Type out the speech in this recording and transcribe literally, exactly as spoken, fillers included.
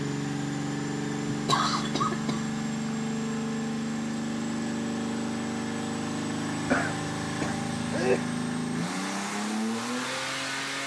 (no speech)